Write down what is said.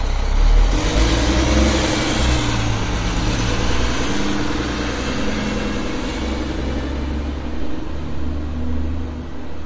(no speech)